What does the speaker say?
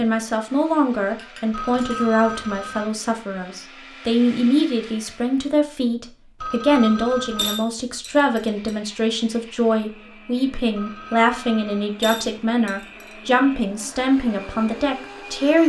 myself no longer and pointed her out to my fellow sufferers. They immediately sprang to their feet, again indulging in the most extravagant demonstrations of joy, weeping, laughing in an idiotic manner, jumping, stamping upon the deck, tearing